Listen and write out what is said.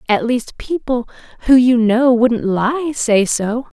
At least people who you know wouldn't lie say so.